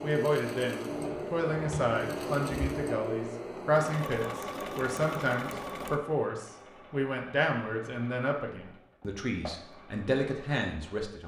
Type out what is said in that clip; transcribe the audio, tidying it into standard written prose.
We avoided them, toiling aside, plunging into gullies, crossing pits, where sometimes, for force, we went downwards and then up again. The trees, and delicate hands rested